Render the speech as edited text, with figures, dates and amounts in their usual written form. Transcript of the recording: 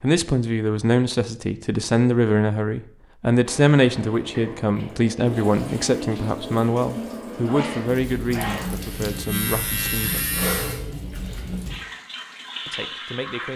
From this point of view, there was no necessity to descend the river in a hurry, and the determination to which he had come pleased everyone excepting perhaps Manuel, who would, for very good reasons, have preferred some rocky steamer. To make the